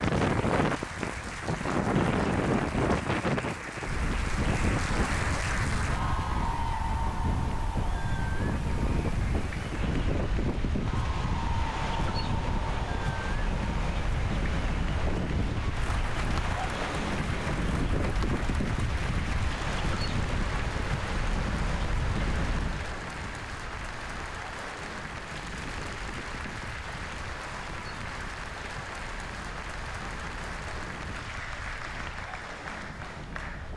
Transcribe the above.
(no speech)